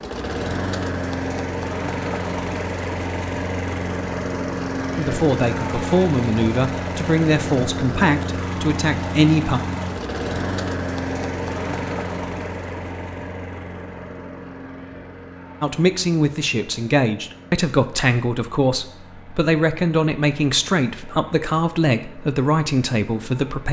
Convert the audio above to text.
before they could perform a manoeuvre to bring their force compact to attack any part. Outmixing with the ships engaged. Might have got tangled, of course, but they reckoned on it making straight up the carved leg of the writing table for the